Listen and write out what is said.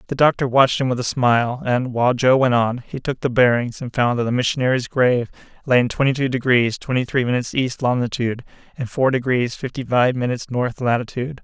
The doctor watched him with a smile, and while Joe went on, he took the bearings and found that the missionary's grave lay in 22 degrees 23 minutes east longitude and 4 degrees 55 minutes north latitude.